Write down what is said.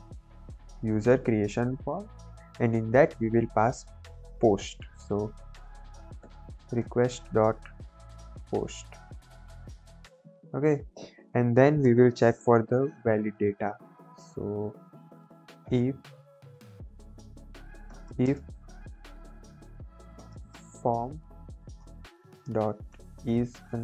user creation form, and in that we will pass post. So request.post. Okay, and then we will check for the valid data. So if form dot is